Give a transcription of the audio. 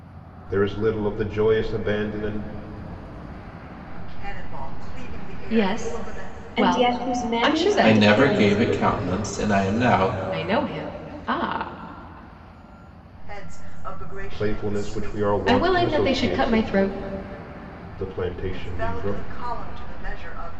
There is little of the joyous abandon Yes. And yet whose manners I never gave a countenance, and I am now. I know him. Playfulness which we are I'm willing that they should cut my throat. The plantation Negro.